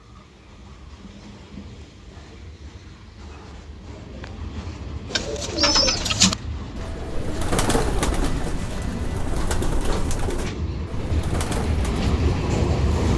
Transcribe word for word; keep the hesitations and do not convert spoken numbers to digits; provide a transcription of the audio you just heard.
(no speech)